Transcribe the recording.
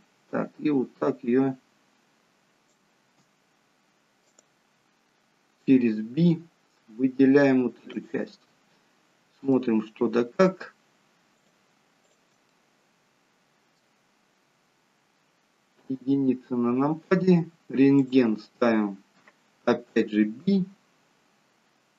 Так, и вот так ее через B выделяем вот эту часть. Смотрим, что да как. Единица на нампаде. Рентген ставим опять же B.